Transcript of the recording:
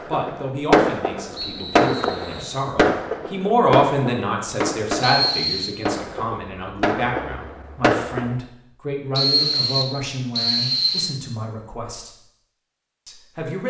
But though he often makes his people beautiful in their sorrow, he more often than not sets their sad figures against a common and ugly background. My friend, great writer of our Russian land, listen to my request. Have you